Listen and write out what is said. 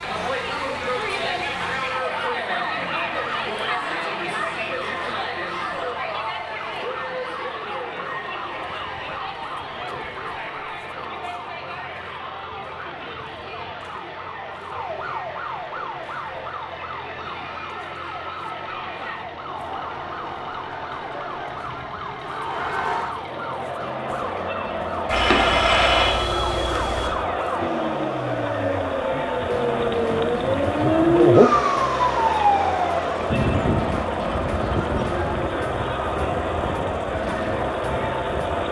(no speech)